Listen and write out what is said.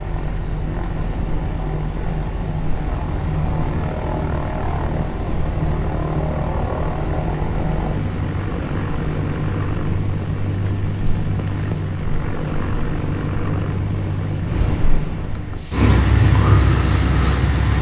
(no speech)